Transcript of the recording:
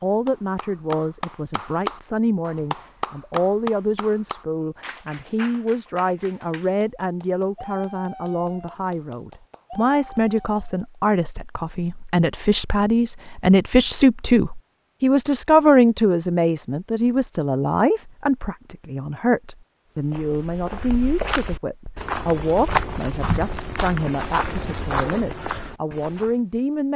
All that mattered was it was a bright sunny morning and all the others were in school and he was driving a red and yellow caravan along the high road. My Smerdyakov's an artist at coffee and at fish paddies and at fish soup too. He was discovering to his amazement that he was still alive and practically unhurt. The mule may not have been used to the whip. A wasp might have just stung him at that particular minute. A wandering demon